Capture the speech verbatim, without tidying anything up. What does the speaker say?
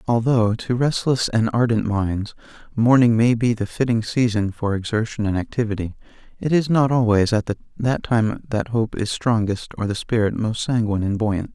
Although, to restless and ardent minds, morning may be the fitting season for exertion and activity, it is not always at the, that time that hope is strongest or the spirit most sanguine and buoyant.